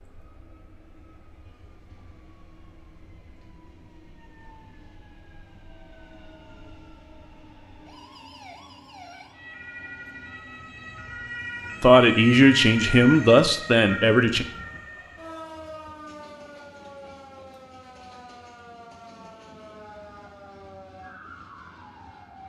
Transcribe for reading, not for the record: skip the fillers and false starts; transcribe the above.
Thought it easier to change him thus than ever to change.